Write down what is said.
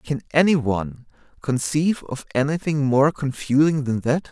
Can anyone conceive of anything more confusing than that?